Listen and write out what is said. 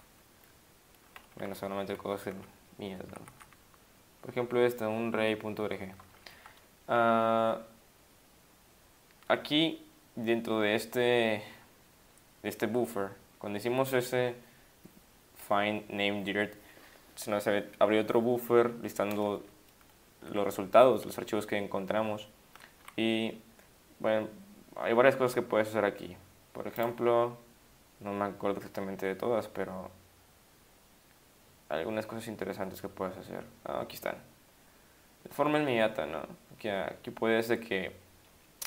Bueno, solamente puedo hacer mierda. Por ejemplo esta, un rey.org. Aquí dentro de este buffer, cuando hicimos ese find name dirt, se nos abrió otro buffer listando los resultados, los archivos que encontramos. Y bueno, hay varias cosas que puedes hacer aquí. Por ejemplo, no me acuerdo exactamente de todas, pero algunas cosas interesantes que puedes hacer. Aquí están. De forma inmediata, ¿no? Aquí puedes de que